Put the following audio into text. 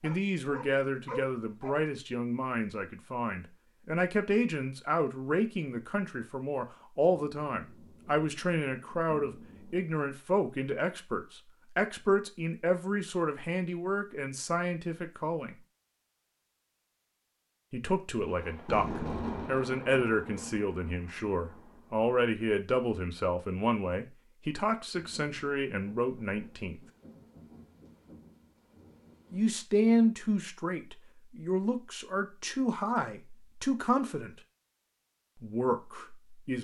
In these were gathered together the brightest young minds I could find, and I kept agents out raking the country for more all the time. I was training a crowd of ignorant folk into experts in every sort of handiwork and scientific calling. He took to it like a duck. There was an editor concealed in him, sure. Already he had doubled himself in one way. He talked 6th century and wrote 19th. You stand too straight. Your looks are too high, too confident. Work